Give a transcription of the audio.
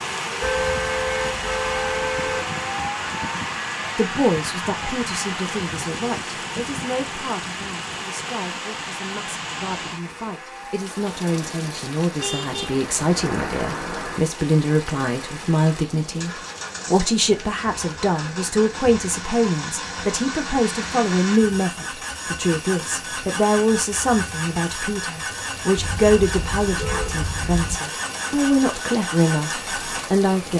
The boys was that Peter seemed to think was all right. It is no part of life to describe what was a massive divided in the fight. It is not our intention or desire to be exciting, my dear, Miss Belinda replied with mild dignity. What he should perhaps have done was to acquaint his opponents that he proposed to follow a new method. The truth is that there was something about Peter which goaded the pirate captain to frenzy. We were not clever enough, and like the